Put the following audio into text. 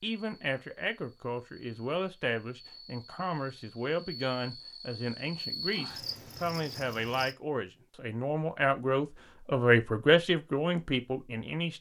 even after agriculture is well established and commerce is well begun, as in ancient Greece, colonies have a like origin, a normal outgrowth of a progressive growing people in any